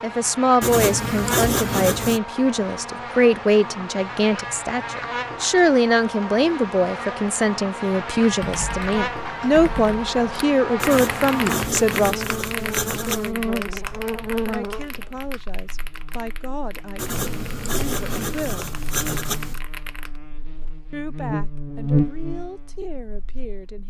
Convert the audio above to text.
If a small boy is confronted by a trained pugilist of great weight and gigantic stature, surely none can blame the boy for consenting to the pugilist's demand. "No one shall hear a word from you," said Rosmer. "I can't apologize. By God, I can't. Do what you will." Drew back, and a real tear appeared in